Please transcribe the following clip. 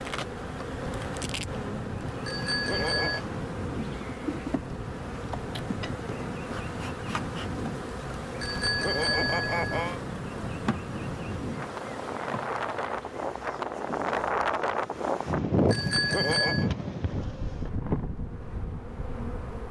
(no speech)